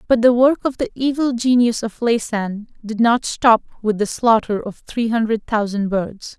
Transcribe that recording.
But the work of the evil genius of Laysan did not stop with the slaughter of 300,000 birds.